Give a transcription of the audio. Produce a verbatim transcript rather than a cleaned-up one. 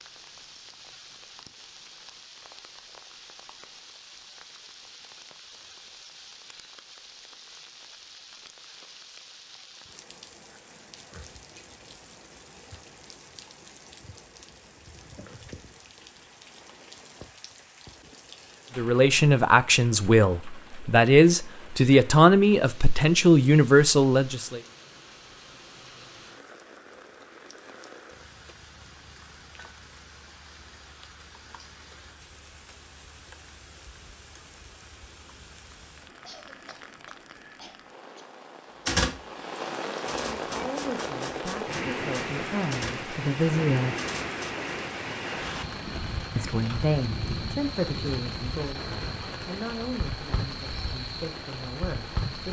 The relation of action's will, that is, to the autonomy of potential universal legislation. To the vizier. This were in vain. Send for the key and told her, and not only could I make her contradict in her word,